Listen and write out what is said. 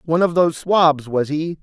one of those swabs, was he?